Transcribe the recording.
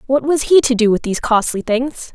What was he to do with these costly things?